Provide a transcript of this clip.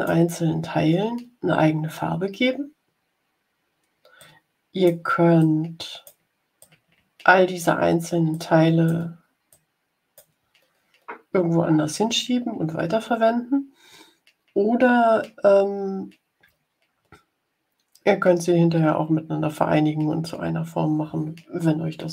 einzelnen Teilen eine eigene Farbe geben. Ihr könnt all diese einzelnen Teile irgendwo anders hinschieben und weiterverwenden. Oder ihr könnt sie hinterher auch miteinander vereinigen und zu einer Form machen, wenn euch das